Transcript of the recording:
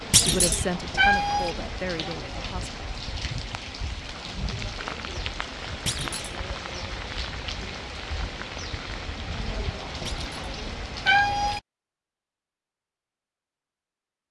He would have sent a ton of coal that very day to the hospital.